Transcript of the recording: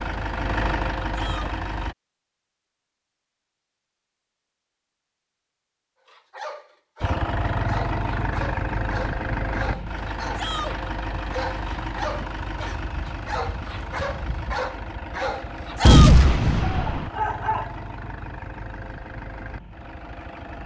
(no speech)